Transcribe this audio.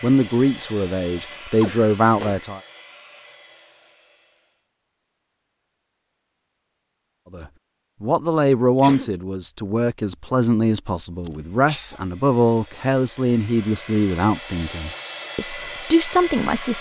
When the Greeks were of age, they drove out their title. What the labourer wanted was to work as pleasantly as possible, with rest and, above all, carelessly and heedlessly without thinking. Do something, my sister.